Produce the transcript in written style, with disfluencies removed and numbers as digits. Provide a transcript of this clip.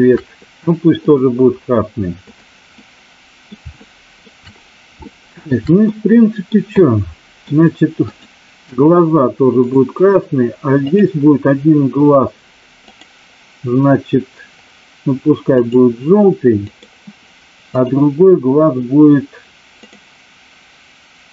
цвет. Ну пусть тоже будет красный. Ну и в принципе что? Значит, глаза тоже будут красные, а здесь будет один глаз. Значит, ну пускай будет желтый, а другой глаз будет